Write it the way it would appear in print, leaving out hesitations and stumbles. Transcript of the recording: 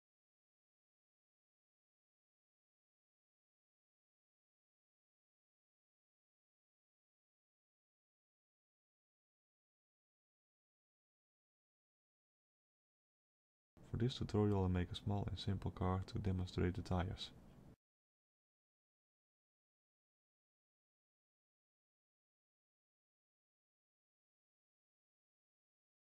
For this tutorial I make a small and simple car to demonstrate the tires.